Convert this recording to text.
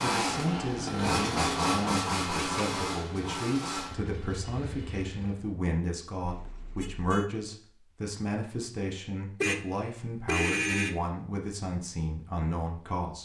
which leads to the personification of the wind as God, which merges this manifestation of life and power in one with its unseen, unknown cause.